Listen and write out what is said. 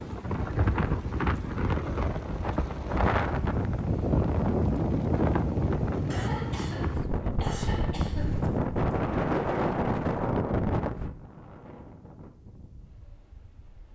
(no speech)